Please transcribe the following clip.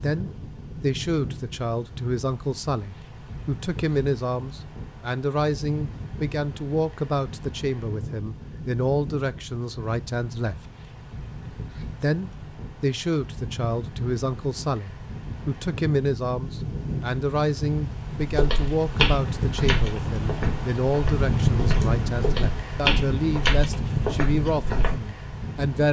Then they showed the child to his uncle Salih, who took him in his arms and arising began to walk about the chamber with him in all directions right and left. Then they showed the child to his uncle Salih, who took him in his arms and arising began to walk about the chamber with him in all directions right and left, without her leave, lest she be wroth with him. And